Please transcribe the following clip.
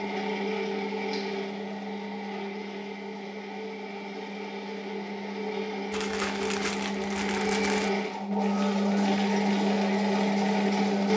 (no speech)